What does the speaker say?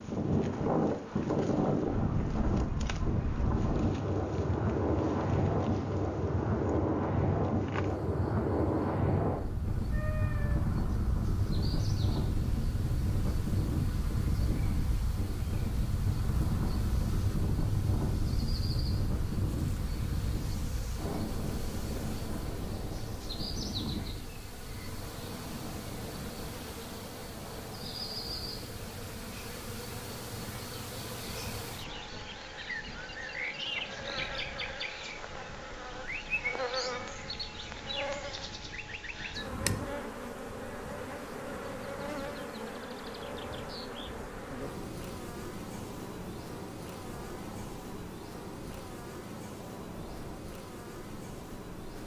(no speech)